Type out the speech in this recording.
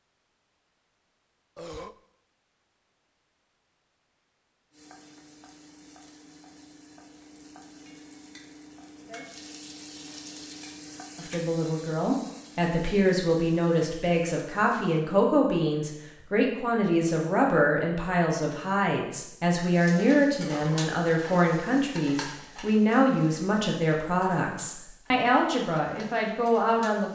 After the little girl. At the piers will be noticed bags of coffee and cocoa beans, great quantities of rubber, and piles of hides. As we are nearer to them than other foreign countries, we now use much of their products. My algebra, if I'd go out on the